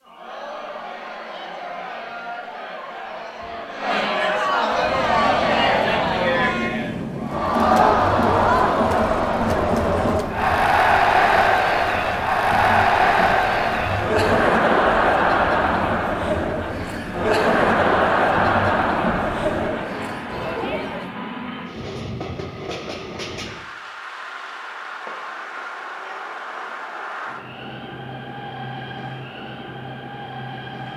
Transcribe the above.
(no speech)